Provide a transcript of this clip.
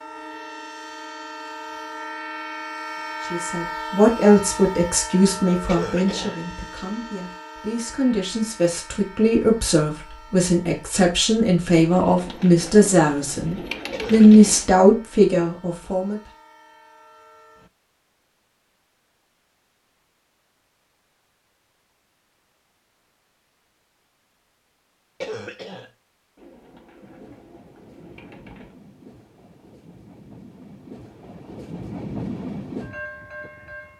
She said, "What else would excuse me from venturing to come here?" These conditions were strictly observed, with an exception in favor of Mr. Sarrazin, the stout figure of former